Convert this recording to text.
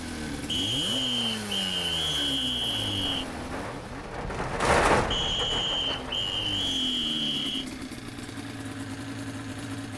(no speech)